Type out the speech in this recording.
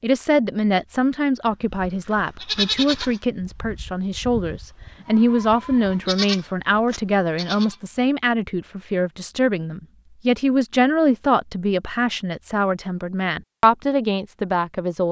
It is said that Manette sometimes occupied his lap, with 2 or 3 kittens perched on his shoulders, and he was often known to remain for an hour together in almost the same attitude for fear of disturbing them. Yet he was generally thought to be a passionate, sour-tempered man, propped against the back of his old